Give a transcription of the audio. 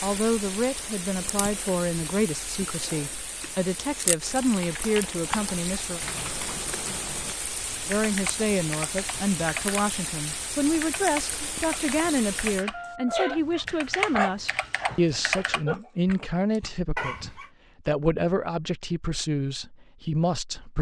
Although the writ had been applied for in the greatest secrecy, a detective suddenly appeared to accompany Mr. during his stay in Norfolk and back to Washington. When we were dressed, Dr. Gannon appeared and said he wished to examine us. He is such an incarnate hypocrite that whatever object he pursues, he must